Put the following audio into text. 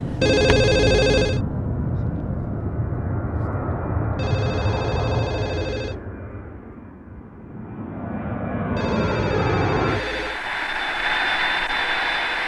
(no speech)